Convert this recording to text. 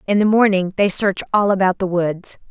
In the morning, they search all about the woods.